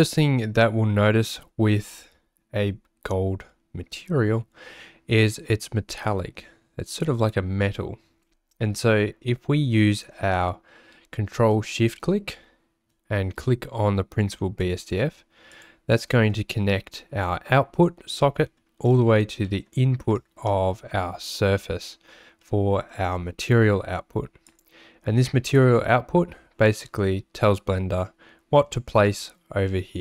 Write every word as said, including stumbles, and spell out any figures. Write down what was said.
First thing that we'll notice with a gold material is it's metallic. It's sort of like a metal. And so if we use our control shift click and click on the principal B S D F, that's going to connect our output socket all the way to the input of our surface for our material output. And this material output basically tells Blender what to place over here.